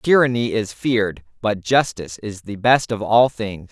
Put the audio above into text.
Tyranny is feared, but justice is the best of all things.